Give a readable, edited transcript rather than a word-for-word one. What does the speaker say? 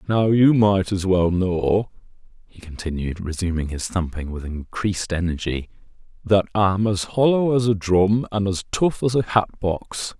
Now you might as well know," he continued, resuming his thumping with increased energy, "that I'm as hollow as a drum and as tough as a hat box.